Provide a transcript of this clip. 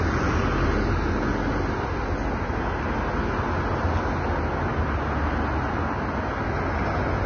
(no speech)